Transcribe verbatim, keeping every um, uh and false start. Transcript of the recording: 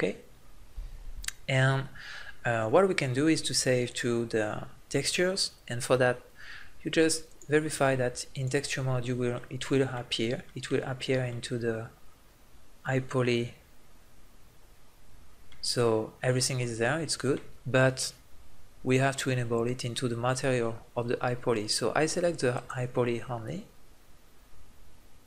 Okay, and uh, what we can do is to save to the textures, and for that you just verify that in texture mode you will it will appear it will appear into the iPoly, so everything is there, it's good, but we have to enable it into the material of the iPoly. So I select the iPoly only,